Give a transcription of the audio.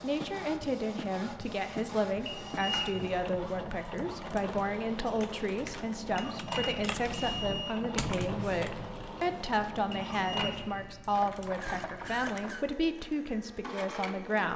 Nature intended him to get his living, as do the other woodpeckers, by boring into old trees and stumps for the insects that live on the decaying wood. A red tuft on the head, which marks all the woodpecker family, would be too conspicuous on the ground.